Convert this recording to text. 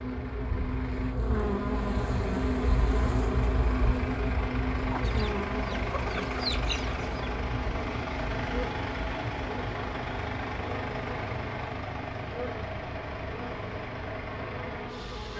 (no speech)